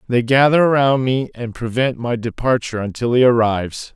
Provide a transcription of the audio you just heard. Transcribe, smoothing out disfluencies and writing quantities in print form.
They gather around me and prevent my departure until he arrives.